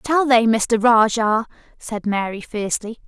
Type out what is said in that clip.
"Tell they, Mr. Rajah," said Mary fiercely.